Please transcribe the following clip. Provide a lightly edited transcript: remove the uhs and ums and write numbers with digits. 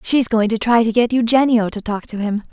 She's going to try to get Eugenio to talk to him.